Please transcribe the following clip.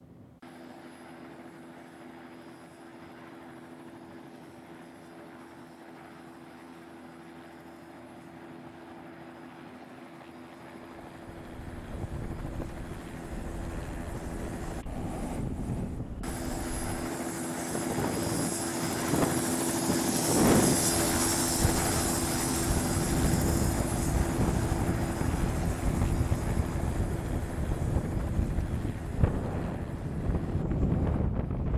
(no speech)